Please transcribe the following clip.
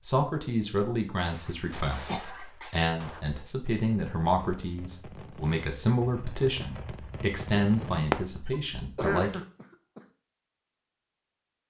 Socrates readily grants his request, and, anticipating that Hermocrates will make a similar petition, extends by anticipation a like